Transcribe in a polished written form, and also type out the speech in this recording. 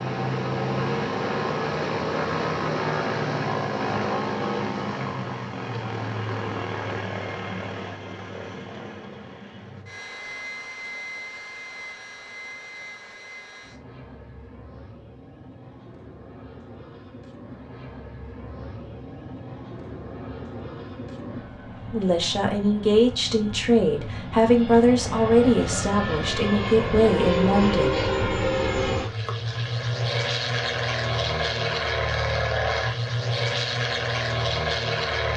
Militia and engaged in trade, having brothers already established in a good way in London.